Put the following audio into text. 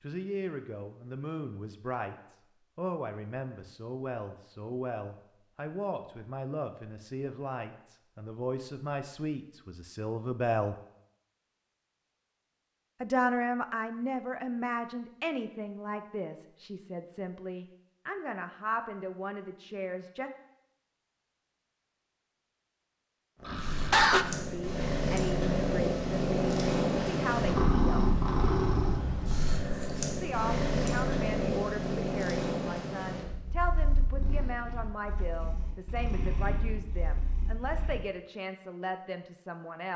'Twas a year ago, and the moon was bright. Oh, I remember so well, so well. I walked with my love in a sea of light, and the voice of my sweet was a silver bell. Adoniram, I never imagined anything like this, she said simply. I'm gonna hop into one of the chairs just... and even breaks the thing. See how they feel. The office countermand the order for the carriages, my son. Tell them to put the amount on my bill, the same as if I'd used them, unless they get a chance to let them to someone else.